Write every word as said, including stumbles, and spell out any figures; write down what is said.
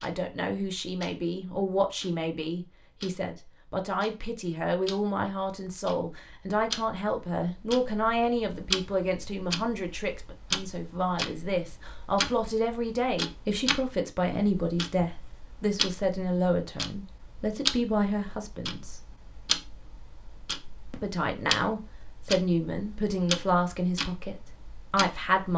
"I don't know who she may be, or what she may be," he said, "but I pity her with all my heart and soul, and I can't help her, nor can I any of the people against whom a hundred tricks, but none so vile as this, are plotted every day. If she profits by anybody's death," this was said in a lower tone, "let it be by her husband's." "Appetite now," said Newman, putting the flask in his pocket. "I've had mine.